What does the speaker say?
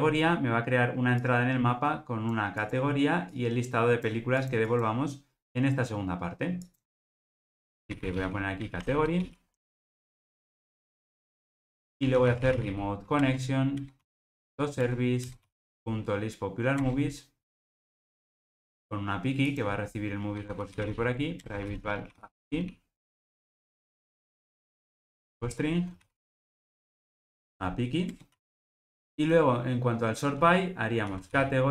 me va a crear una entrada en el mapa con una categoría y el listado de películas que devolvamos en esta segunda parte. Así que voy a poner aquí category y le voy a hacer remote connection service.listPopularMovies con una API key que va a recibir el Movies Repository por aquí, private val aquí, string, API key. Y luego, en cuanto al sort by, haríamos category